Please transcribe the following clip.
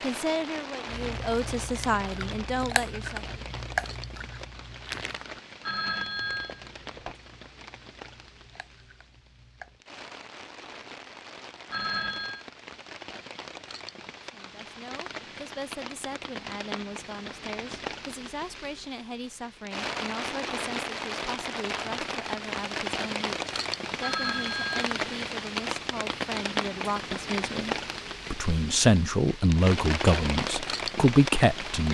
Consider what you owe to society and don't let yourself... Elizabeth said to Seth when Adam was gone upstairs. His exasperation at Hetty's suffering, and also at the sense that he was possibly thrust forever out of his own reach, deafened him to any plea for the miscalled friend who had wrought this misery. Between central and local governments could be kept in